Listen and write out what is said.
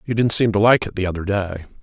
You didn't seem to like it the other day.